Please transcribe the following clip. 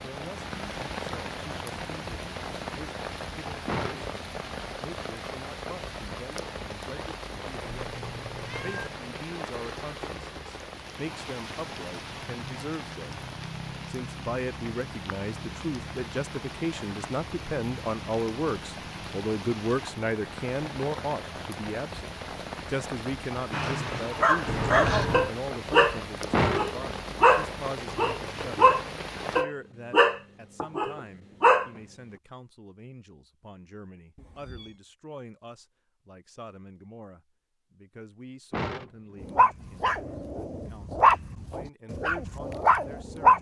Basically, beings are a consciousness, makes them upright, and preserves them. Since by it we recognize the truth that justification does not depend on our works, although good works neither can nor ought to be absent. Just as we cannot exist without truth and all the functions of this body, this causes me to shudder. Fear that at some time he may send a council of angels upon Germany, utterly destroying us like Sodom and Gomorrah, because we so wantonly met him. Council, find and urge on their ceremony.